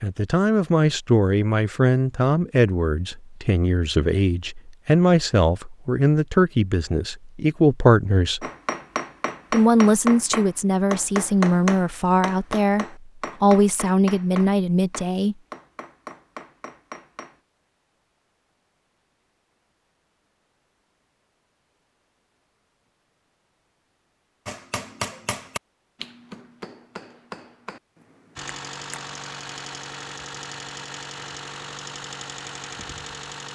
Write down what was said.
At the time of my story, my friend Tom Edwards, 10 years of age, and myself were in the turkey business, equal partners. When one listens to its never-ceasing murmur afar out there, always sounding at midnight and midday,